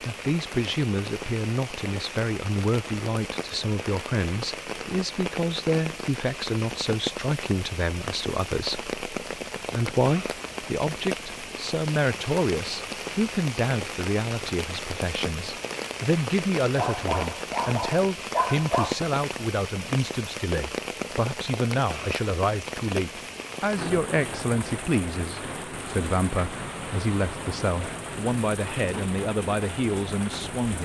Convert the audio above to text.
That these presumers appear not in this very unworthy light to some of your friends is because their defects are not so striking to them as to others. And why? The object so meritorious, who can doubt the reality of his professions? Then give me a letter to him, and tell him to sell out without an instant's delay. Perhaps even now I shall arrive too late. As your excellency pleases, said Vampa, as he left the cell. One by the head and the other by the heels, and swung him.